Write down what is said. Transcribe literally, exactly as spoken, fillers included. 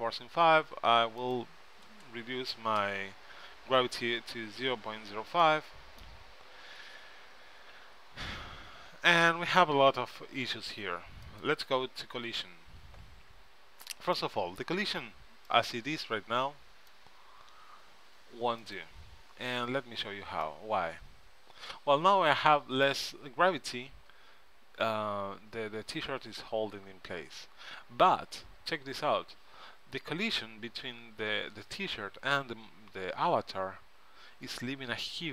forcing five, I will reduce my gravity to zero point zero five. And we have a lot of issues here. Let's go to collision. First of all, the collision as it is right now won't do. And let me show you how. Why? Well, now I have less gravity. Uh, the, the t-shirt is holding in place. But, check this out. The collision between the, the t-shirt and the, the avatar is leaving a huge